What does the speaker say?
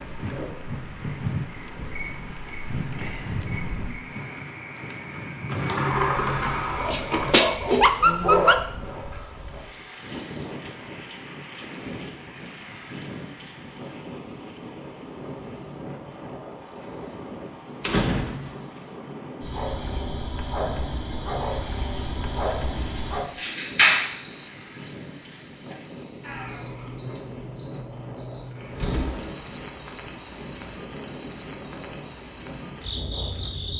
(no speech)